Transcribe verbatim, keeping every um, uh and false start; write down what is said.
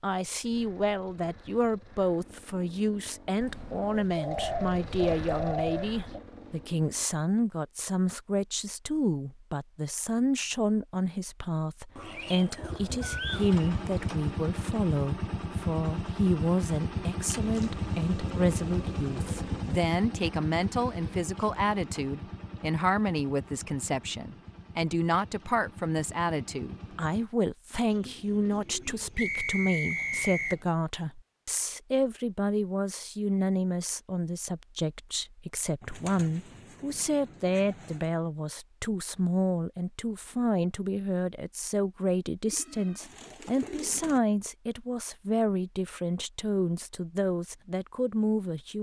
I see well that you are both for use and ornament, my dear young lady. The king's son got some scratches too, but the sun shone on his path, and it is him that we will follow, for he was an excellent and resolute youth. Then take a mental and physical attitude in harmony with this conception, and do not depart from this attitude. I will thank you not to speak to me, said the garter. Everybody was unanimous on the subject except one, who said that the bell was too small and too fine to be heard at so great a distance, and besides it was very different tones to those that could move a human